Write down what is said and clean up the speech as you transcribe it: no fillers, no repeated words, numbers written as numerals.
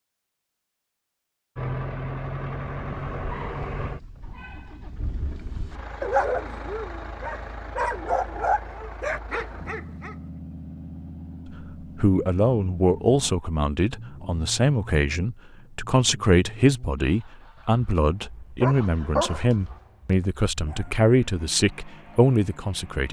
who alone were also commanded on the same occasion to consecrate his body and blood in remembrance of him. Made the custom to carry to the sick only the consecrated